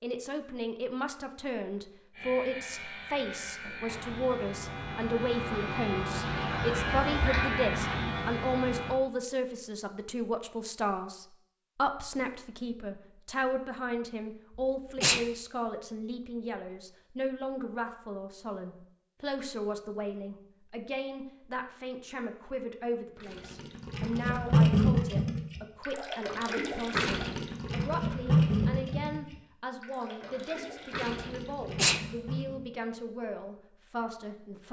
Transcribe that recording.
In its opening it must have turned, for its face was toward us and away from the cones. Its body hid the disk and almost all the surfaces of the two watchful stars. Up snapped the Keeper, towered behind him, all flickering scarlets and leaping yellows, no longer wrathful or sullen. Closer was the wailing. Again that faint tremor quivered over the place, and now I caught it, a quick and avid pulsing. Abruptly, and again as one, the discs began to revolve, the wheel began to whirl, faster and faster.